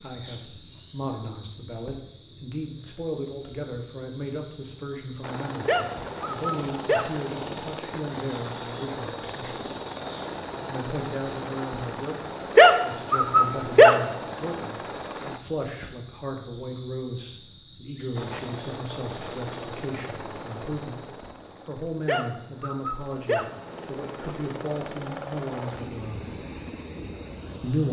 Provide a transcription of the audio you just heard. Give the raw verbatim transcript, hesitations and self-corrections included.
I have modernized the ballad, indeed spoiled it altogether, for I've made up this version from the memory, with only a few just a touch here and there of the original expression. When I pointed out that her hard work, I suggested I have her name Dorothy, and flush like the heart of a white rose, and eagerly she would set herself to rectification and improvement. Her whole manner a dumb apology for what could be a fault in no one's but her own. You knew